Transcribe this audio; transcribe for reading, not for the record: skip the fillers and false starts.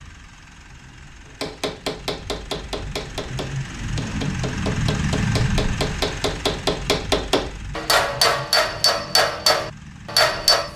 (no speech)